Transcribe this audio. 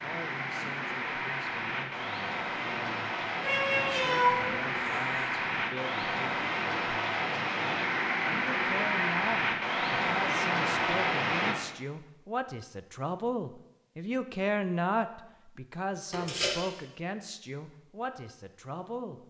What is the trouble? If you care not, because some spoke against you, what is the trouble?